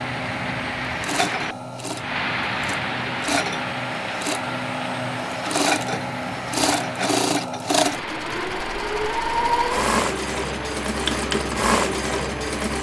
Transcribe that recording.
(no speech)